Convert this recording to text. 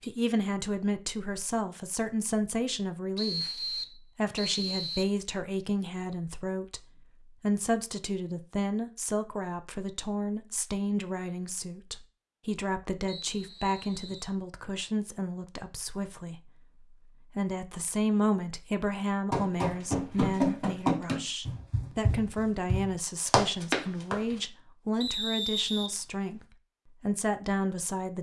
She even had to admit to herself a certain sensation of relief after she had bathed her aching head and throat and substituted a thin silk wrap for the torn, stained riding suit. He dropped the dead chief back into the tumbled cushions and looked up swiftly. And at the same moment, Ibrahim Omer's men made a rush. That confirmed Diana's suspicions, and rage lent her additional strength, and sat down beside the